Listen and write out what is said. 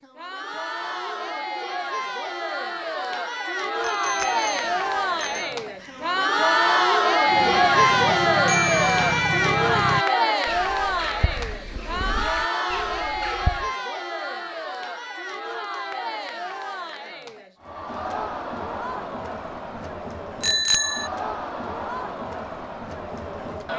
(no speech)